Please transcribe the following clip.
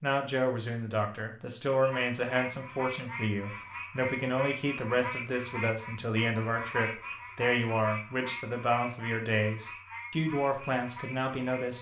"Now, Joe," resumed the doctor, "there still remains a handsome fortune for you, and if we can only keep the rest of this with us until the end of our trip, there you are, rich for the balance of your days." Few dwarf plants could now be noticed